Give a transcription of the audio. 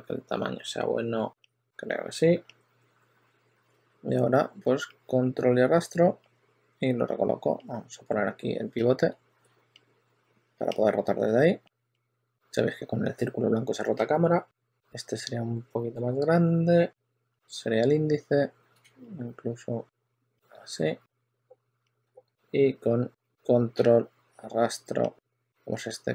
que el tamaño sea bueno, creo que sí. Y ahora pues control y arrastro y lo recoloco. Vamos a poner aquí el pivote para poder rotar desde ahí. Sabéis que con el círculo blanco se rota cámara. Este sería un poquito más grande, sería el índice, incluso así. Y con control, arrastro, pues este